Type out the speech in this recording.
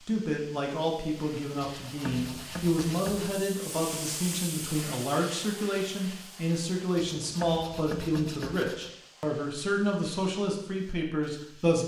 stupid, like all people given up to being. He was muddle-headed about the distinction between a large circulation and a circulation small but appealing to the rich. However, certain of the socialist free papers thus